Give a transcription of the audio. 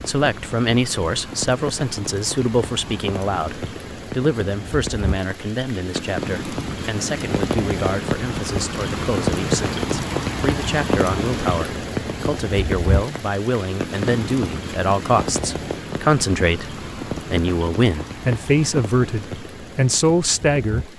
Select from any source several sentences suitable for speaking aloud. Deliver them first in the manner condemned in this chapter, and second with due regard for emphasis toward the close of each sentence. Read the chapter on willpower. Cultivate your will by willing and then doing at all costs. Concentrate, and you will win. And face averted, and so stagger